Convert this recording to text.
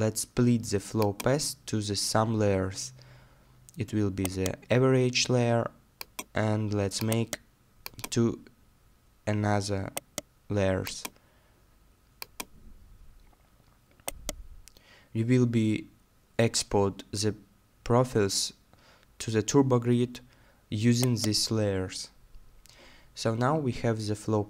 Let's split the flow path to the some layers. It will be the average layer, and let's make 2 another layers. We will be export the profiles to the TurboGrid using these layers. So now we have the flow